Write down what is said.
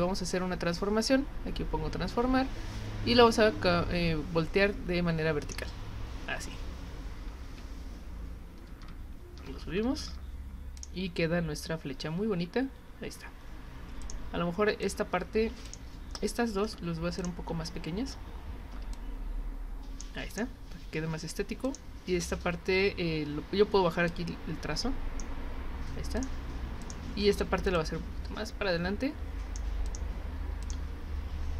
Vamos a hacer una transformación. Aquí pongo transformar y lo vamos a voltear de manera vertical, así. Lo subimos y queda nuestra flecha muy bonita. Ahí está. A lo mejor esta parte, estas dos los voy a hacer un poco más pequeñas. Ahí está, para que quede más estético. Y esta parte yo puedo bajar aquí el trazo. Ahí está. Y esta parte la voy a hacer un poquito más para adelante.